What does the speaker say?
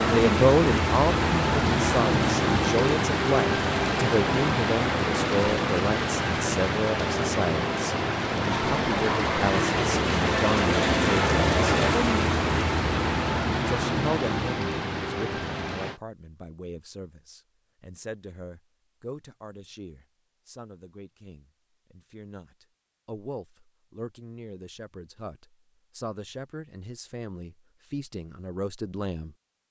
They abode in all people besides, in joyance of life, till there came to them in this world delights and several exercises, and cultivated palaces, and adornment of playthings. So she called a handmaid who was with her in her apartment by way of service, and said to her, "Go to Ardashir, son of the great king, and fear not." A wolf, lurking near the shepherd's hut, saw the shepherd and his family feasting on a roasted lamb.